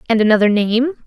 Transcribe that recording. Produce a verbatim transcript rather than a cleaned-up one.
And another name?